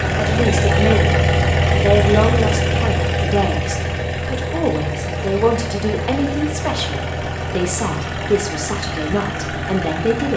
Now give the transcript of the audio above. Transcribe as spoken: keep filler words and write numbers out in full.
At least at the moment, they have long lost hope of the dogs. But always, if they wanted to do anything special, they said this was Saturday night, and then they did it.